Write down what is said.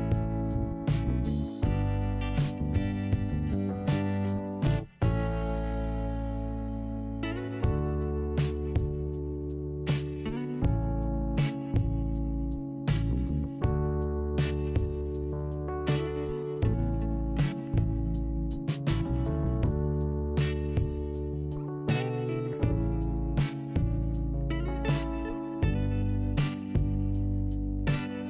(no speech)